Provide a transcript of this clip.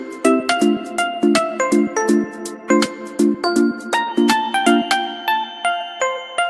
(no speech)